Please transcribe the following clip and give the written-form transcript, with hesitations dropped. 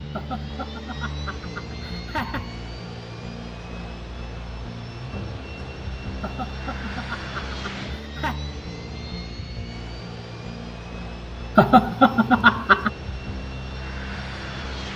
(no speech)